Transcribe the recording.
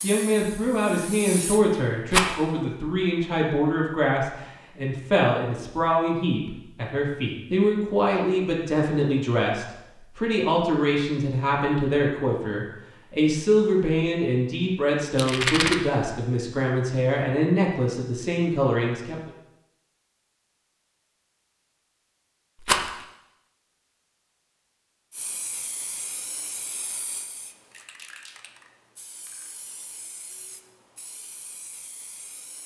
The young man threw out his hands towards her, tripped over the 3-inch-high border of grass, and fell in a sprawling heap at her feet. They were quietly but definitely dressed. Pretty alterations had happened to their coiffure. A silver band and deep red stones with the dusk of Miss Scramlin's hair, and a necklace of the same colorings kept...